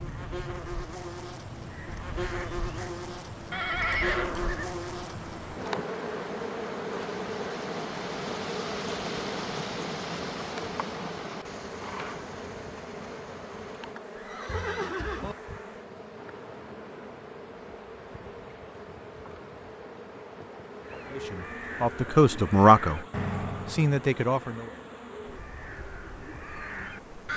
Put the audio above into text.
Off the coast of Morocco, seeing that they could offer no